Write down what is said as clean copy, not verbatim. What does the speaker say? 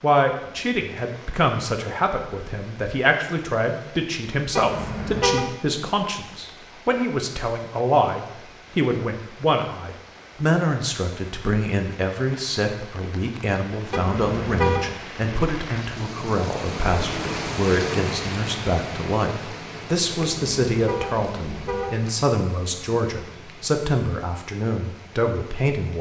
Why, cheating had become such a habit with him that he actually tried to cheat himself, to cheat his conscience. When he was telling a lie, he would wink one eye. Men are instructed to bring in every sick or weak animal found on the range and put it into a corral or pasture, where it is nursed back to life. This was the city of Tarleton, in southernmost Georgia. September afternoon. Dover painting